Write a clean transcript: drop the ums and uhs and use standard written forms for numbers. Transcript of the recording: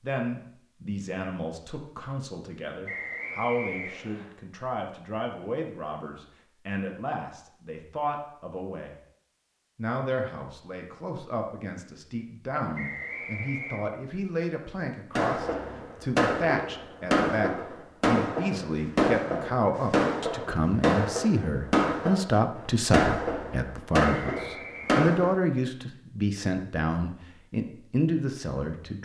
Then these animals took counsel together how they should contrive to drive away the robbers, and at last they thought of a way. Now their house lay close up against a steep down, and he thought if he laid a plank across to the thatch at the back, he would easily get the cow up to come and see her, and stop to supper at the farmhouse. And the daughter used to be sent down into the cellar to